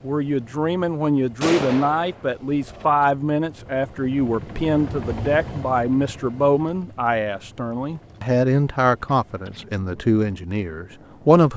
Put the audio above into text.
Were you dreaming when you drew the knife at least 5 minutes after you were pinned to the deck by Mr. Bowman? I asked sternly. I had entire confidence in the two engineers, one of